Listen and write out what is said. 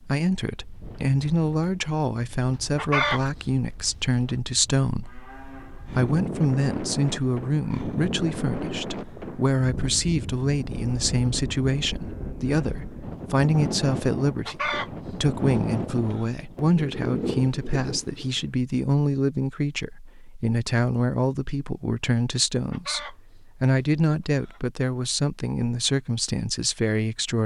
I entered, and in a large hall I found several black eunuchs turned into stone. I went from thence into a room richly furnished, where I perceived a lady in the same situation. The other, finding itself at liberty, took wing and flew away. Wondered how it came to pass that he should be the only living creature in a town where all the people were turned to stones, and I did not doubt but there was something in the circumstances very extraordinary.